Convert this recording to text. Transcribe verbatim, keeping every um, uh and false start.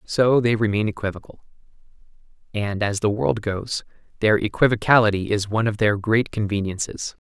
so they remain equivocal. And as the world goes, their equivocality is one of their great conveniences.